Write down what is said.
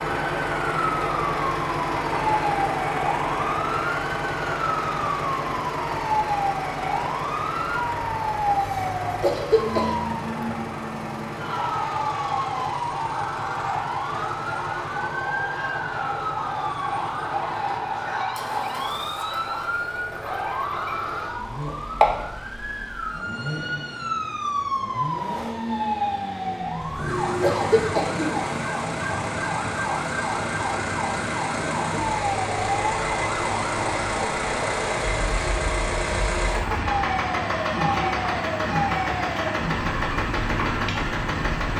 (no speech)